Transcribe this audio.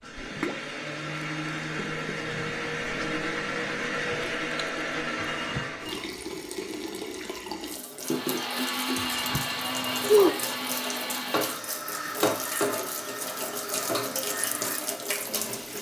(no speech)